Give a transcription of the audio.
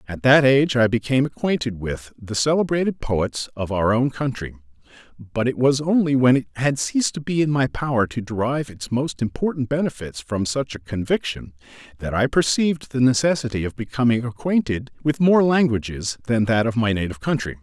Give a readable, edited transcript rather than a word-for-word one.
At that age, I became acquainted with the celebrated poets of our own country, but it was only when it had ceased to be in my power to derive its most important benefits from such a conviction that I perceived the necessity of becoming acquainted with more languages than that of my native country.